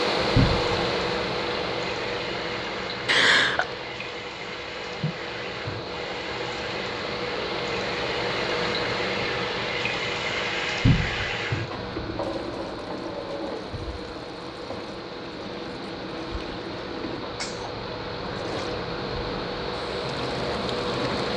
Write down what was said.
(no speech)